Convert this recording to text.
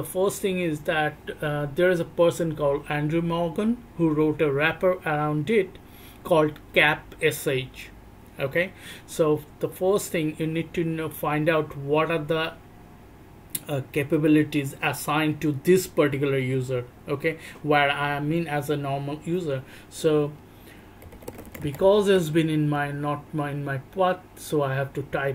The first thing is that there is a person called Andrew Morgan who wrote a wrapper around it called CAP-SH. Okay, so the first thing you need to find out what are the capabilities assigned to this particular user. Okay, where I mean as a normal user. So because it's been in my not in my path, so I have to type